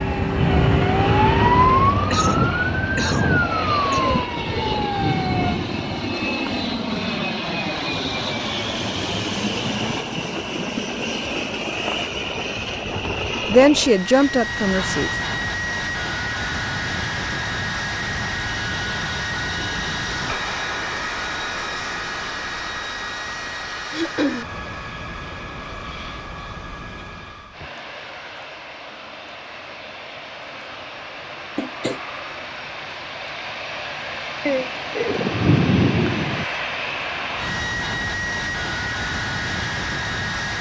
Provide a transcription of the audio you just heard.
Then she had jumped up from her seat.